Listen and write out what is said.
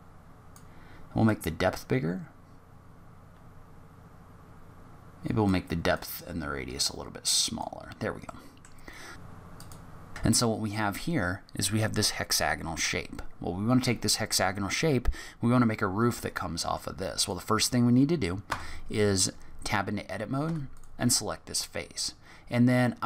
We'll make the depth bigger. Maybe we'll make the depth and the radius a little bit smaller. There we go. And so what we have here is we have this hexagonal shape. Well, we want to take this hexagonal shape, we want to make a roof that comes off of this. Well, the first thing we need to do is tab into edit mode and select this face. And then